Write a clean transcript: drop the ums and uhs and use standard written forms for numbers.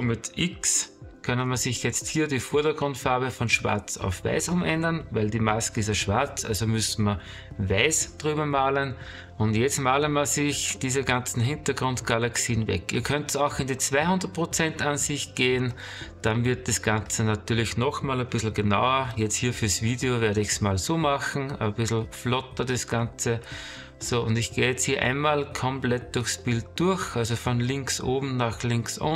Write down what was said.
Mit X können wir sich jetzt hier die Vordergrundfarbe von schwarz auf weiß umändern, weil die Maske ist ja schwarz, also müssen wir weiß drüber malen. Und jetzt malen wir sich diese ganzen Hintergrundgalaxien weg. Ihr könnt auch in die 200% Ansicht gehen, dann wird das Ganze natürlich nochmal ein bisschen genauer. Jetzt hier fürs Video werde ich es mal so machen, ein bisschen flotter das Ganze. So, und ich gehe jetzt hier einmal komplett durchs Bild durch, also von links oben nach links unten.